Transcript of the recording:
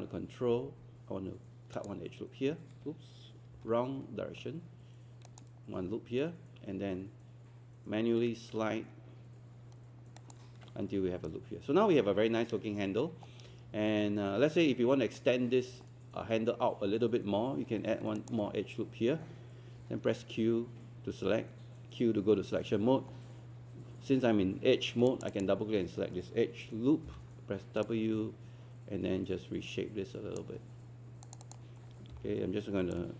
control, I want to cut one edge loop here. Oops, wrong direction. One loop here, and then manually slide until we have a loop here. So now we have a very nice looking handle. And let's say if you want to extend this handle out a little bit more, you can add one more edge loop here. Then press Q to select, Q to go to selection mode. Since I'm in edge mode, I can double click and select this edge loop, press W, and then just reshape this a little bit. Okay, I'm just going to